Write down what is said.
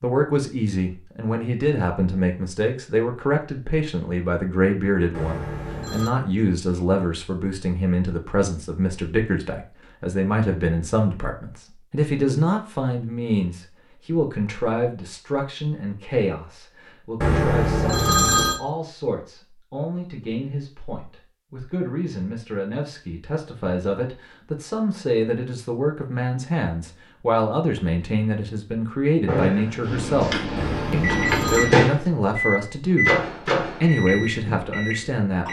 The work was easy, and when he did happen to make mistakes, they were corrected patiently by the gray-bearded one, and not used as levers for boosting him into the presence of Mr. Dickersdyke, as they might have been in some departments. And if he does not find means, he will contrive destruction and chaos, will contrive suffering of all sorts, only to gain his point. With good reason, Mr. Anevsky testifies of it that some say that it is the work of man's hands, while others maintain that it has been created by nature herself. There would be nothing left for us to do. Anyway, we should have to understand that